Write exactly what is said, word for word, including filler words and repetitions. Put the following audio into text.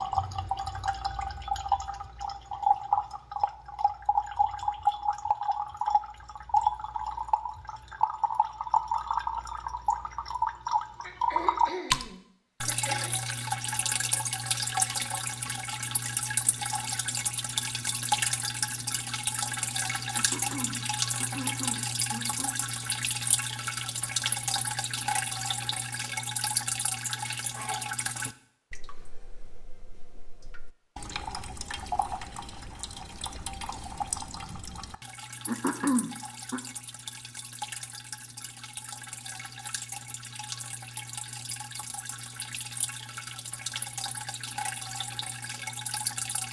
(no speech)